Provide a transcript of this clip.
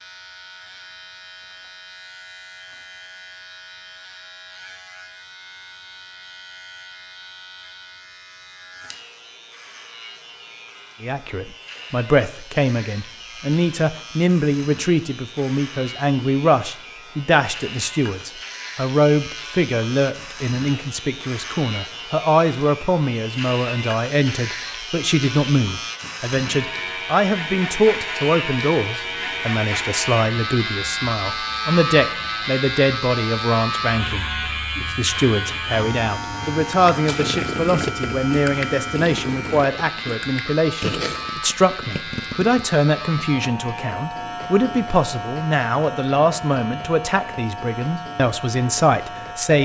Accurate. My breath came again. Anita nimbly retreated before Miko's angry rush. He dashed at the stewards. Her robed figure lurked in an inconspicuous corner. Her eyes were upon me as Moa and I entered, but she did not move. I ventured, "I have been taught to open doors." I managed a sly, lugubrious smile. On the deck lay the dead body of Rance Rankin, which the stewards had carried out. The retarding of the ship's velocity when nearing a destination required accurate manipulation. It struck me. Could I turn that confusion to account? Would it be possible, now, at the last moment, to attack these brigands? No one else was in sight, save